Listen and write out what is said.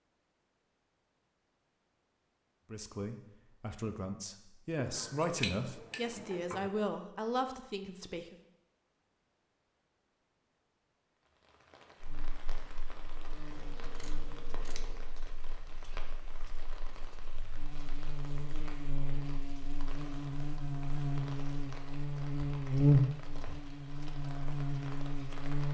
Briskly, after a glance. Yes, right enough. Yes, dears, I will. I love to think and speak of...